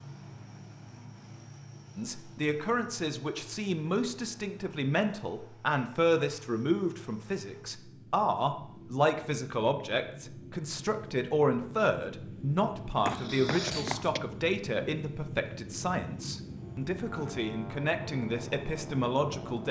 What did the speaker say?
The occurrences which seem most distinctively mental and furthest removed from physics are, like physical objects, constructed or inferred, not part of the original stock of data in the perfected science. Difficulty in connecting this epistemological